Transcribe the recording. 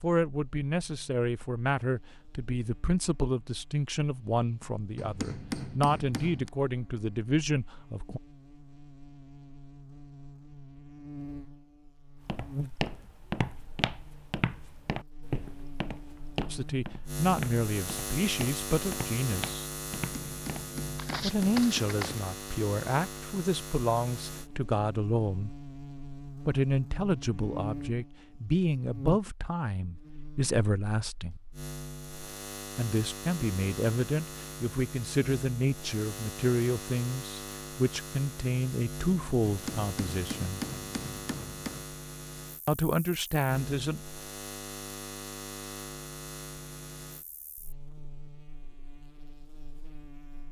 for it would be necessary for matter to be the principle of distinction of one from the other, not indeed according to the division of quantity, not merely of species, but of genus. But an angel is not pure act, for this belongs to God alone. But an intelligible object, being above time, is everlasting. And this can be made evident if we consider the nature of material things, which contain a twofold composition. Now to understand is an